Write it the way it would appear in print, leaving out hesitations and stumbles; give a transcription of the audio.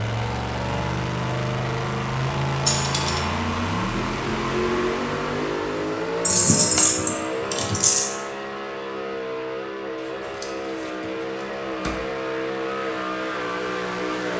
(no speech)